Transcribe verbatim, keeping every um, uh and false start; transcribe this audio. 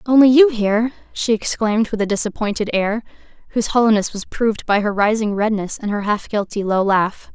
"Only you here?" she exclaimed with a disappointed air, whose hollowness was proved by her rising redness and her half-guilty low laugh.